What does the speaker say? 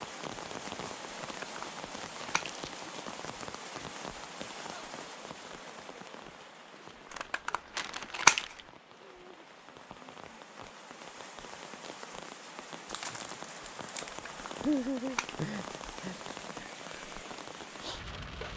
(no speech)